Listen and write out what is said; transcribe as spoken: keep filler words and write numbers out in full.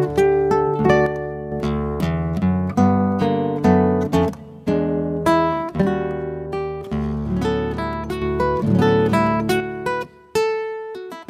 (no speech)